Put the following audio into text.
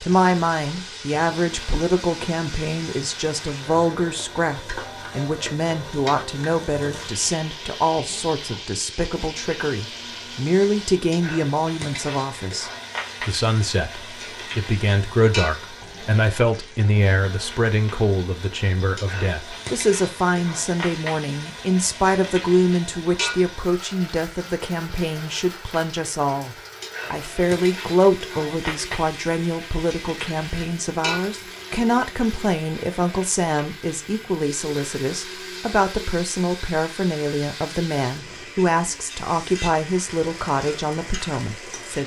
To my mind, the average political campaign is just a vulgar scrap in which men who ought to know better descend to all sorts of despicable trickery, merely to gain the emoluments of office. The sun set. It began to grow dark, and I felt in the air the spreading cold of the chamber of death. This is a fine Sunday morning, in spite of the gloom into which the approaching death of the campaign should plunge us all. I fairly gloat over these quadrennial political campaigns of ours. Cannot complain if Uncle Sam is equally solicitous about the personal paraphernalia of the man who asks to occupy his little cottage on the Potomac.